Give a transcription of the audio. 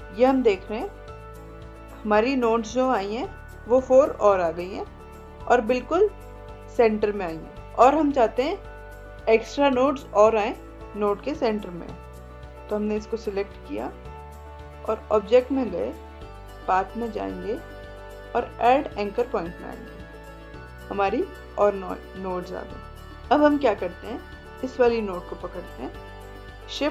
ये हम देख रहे हैं हमारी नोट्स जो आई हैं वो 4 और आ गई हैं और बिल्कुल सेंटर में आई हैं, और हम चाहते हैं एक्स्ट्रा नोट्स और आए नोट के सेंटर में। तो हमने इसको सिलेक्ट किया और ऑब्जेक्ट में गए, पाथ में जाएंगे और ऐड एंकर पॉइंट में आएंगे, हमारी और नोट्स आ गए। अब हम क्या करते हैं, इस वाली नोट को पकड़ते हैं,